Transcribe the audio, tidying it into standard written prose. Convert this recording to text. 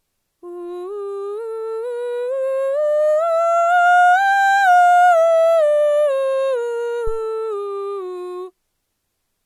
(no speech)